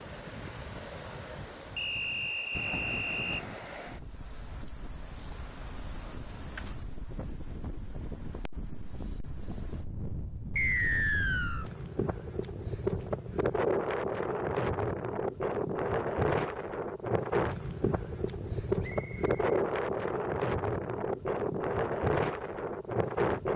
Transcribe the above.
(no speech)